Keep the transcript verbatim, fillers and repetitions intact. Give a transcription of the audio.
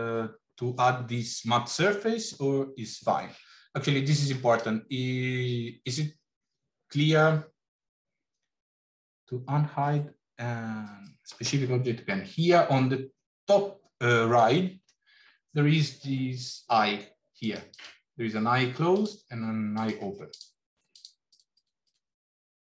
uh, to add this matte surface, or is fine? Actually, this is important. Is it clear to unhide a specific object again? Here on the top uh, right, there is this eye here. There is an eye closed and an eye open.